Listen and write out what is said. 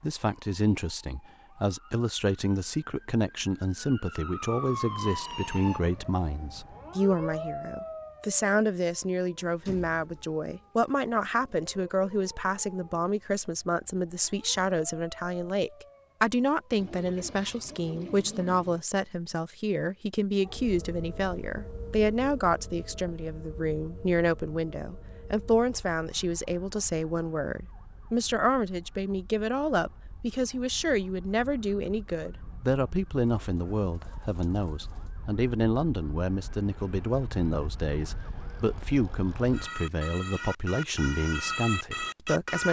This fact is interesting, as illustrating the secret connection and sympathy which always exist between great minds. You are my hero. The sound of this nearly drove him mad with joy. What might not happen to a girl who was passing the balmy Christmas months amid the sweet shadows of an Italian lake? I do not think that in the special scheme which the novelist set himself here, he can be accused of any failure. They had now got to the extremity of the room, near an open window, and Florence found that she was able to say one word. Mr. Armitage bade me give it all up, because he was sure you would never do any good. There are people enough in the world, heaven knows, and even in London, where Mr. Nickleby dwelt in those days, but few complaints prevail of the population being scanty. Book as much